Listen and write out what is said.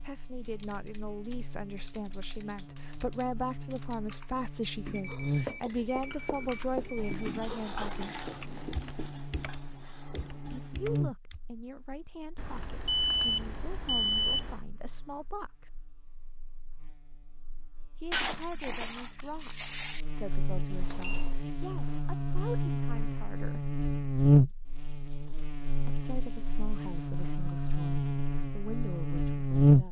Ethne did not in the least understand what she meant, but ran back to the farm as fast as she could, and began to fumble joyfully in her right hand pocket. If you look in your right hand pocket, when you go home you will find a small box. He is harder than these rocks, said the girl to herself. Yes, 1,000 times harder. At sight of a small house of a single story, the window of which was lighted up,